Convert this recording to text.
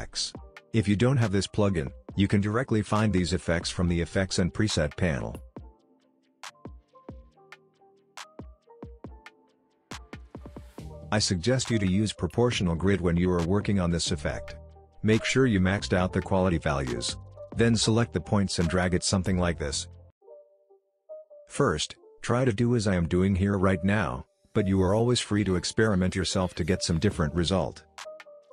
If you don't have this plugin, you can directly find these effects from the Effects and Preset panel. I suggest you to use proportional grid when you are working on this effect. Make sure you maxed out the quality values. Then select the points and drag it something like this. First, try to do as I am doing here right now, but you are always free to experiment yourself to get some different result.